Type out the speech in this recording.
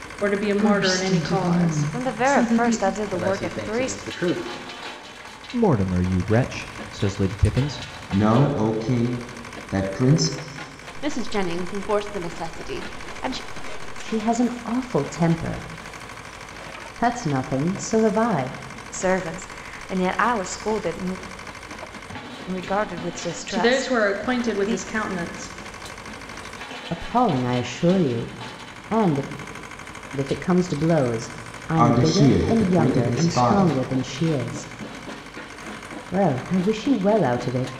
or to be a martyr in any cause. From the very first, I did the work at priest. The truth. Mortimer, you wretch, says Lady Pippins. No, O King, that prince... Mrs. Jennings enforced the necessity, and she has an awful temper. That's nothing, so have I. Servants, and yet I was scolded and regarded with distrust. To those who are acquainted with his countenance. Appalling, I assure you. And if it comes to blows, I'm bigger and younger and stronger than she is. Well, I wish you well out of it.